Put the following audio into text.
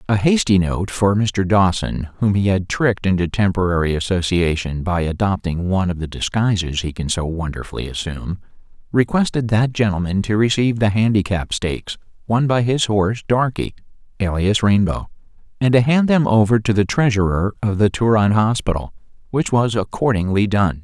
A hasty note for Mr. Dawson, whom he had tricked into temporary association by adopting one of the disguises he can so wonderfully assume, requested that gentleman to receive the handicap stakes won by his horse Darky, alias Rainbow, and to hand them over to the treasurer of the Turon Hospital, which was accordingly done.